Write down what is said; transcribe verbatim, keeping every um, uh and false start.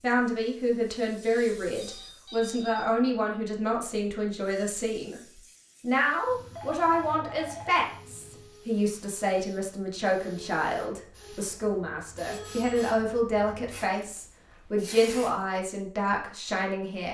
Foundry, who had turned very red, was the only one who did not seem to enjoy the scene. "Now, what I want is facts," he used to say to Mister Machokenchild, the schoolmaster. He had an oval, delicate face, with gentle eyes and dark, shining hair.